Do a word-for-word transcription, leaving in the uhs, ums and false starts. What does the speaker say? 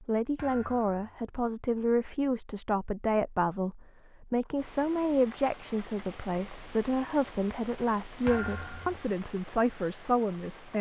Lady Glencora had positively refused to stop a day at Basil, making so many objections to the place that her husband had at last yielded. Confidence in Cypher's sullenness